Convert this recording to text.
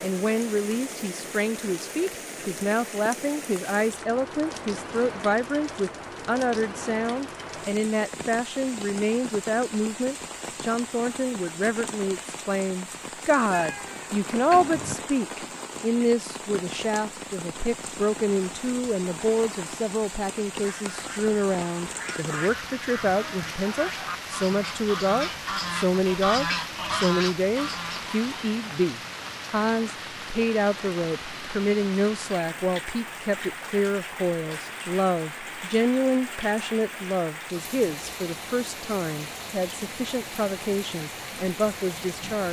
And when released, he sprang to his feet, his mouth laughing, his eyes eloquent, his throat vibrant with unuttered sound, and in that fashion remained without movement. John Thornton would reverently exclaim, "God, you can all but speak!" In this were the shaft of a pick broken in two and the boards of several packing cases strewn around. They had worked the trip out with a pencil. So much to a dog, so many dogs, so many days, QED. Hans paid out the rope, permitting no slack, while Pete kept it clear of coils. Love, genuine, passionate love, was his for the first time, had sufficient provocation, and Buck was discharged.